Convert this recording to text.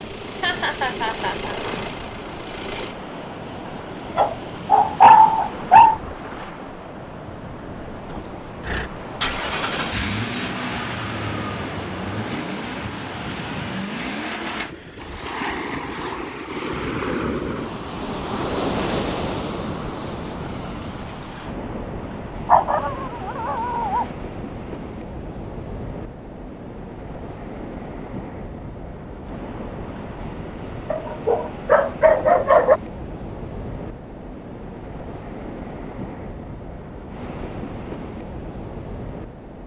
(no speech)